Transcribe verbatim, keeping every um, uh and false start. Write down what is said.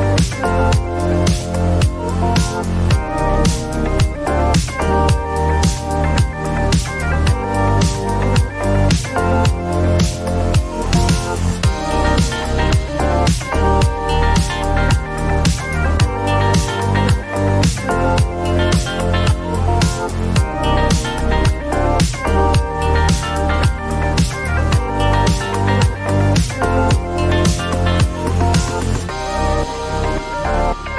(no speech)